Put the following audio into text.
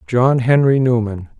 John Henry Newman.